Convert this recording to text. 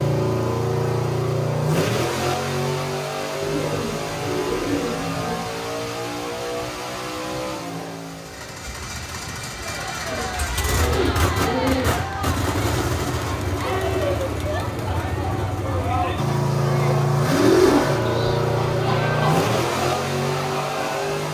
(no speech)